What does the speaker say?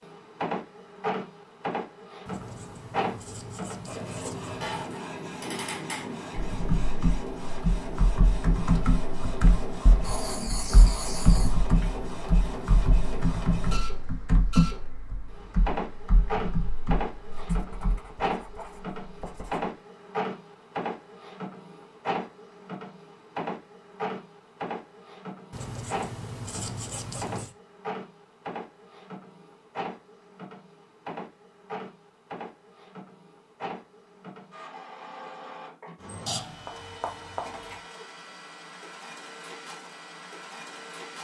(no speech)